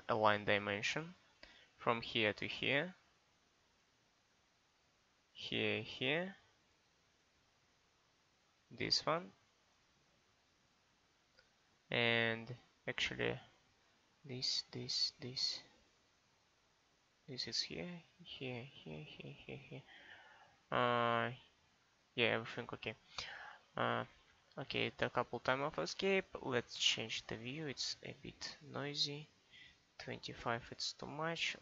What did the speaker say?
a line dimension from here to here, here, this one, and actually this is here. Yeah, everything okay. Okay, a couple time of escape. Let's change the view, it's a bit noisy. 25, it's too much.